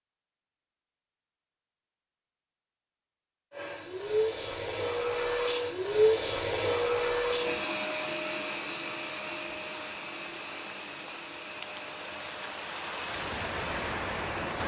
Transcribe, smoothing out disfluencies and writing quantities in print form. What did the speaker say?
(no speech)